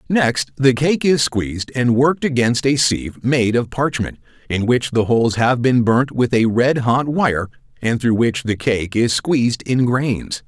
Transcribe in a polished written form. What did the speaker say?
Next, the cake is squeezed and worked against a sieve made of parchment, in which the holes have been burnt with a red-hot wire and through which the cake is squeezed in grains.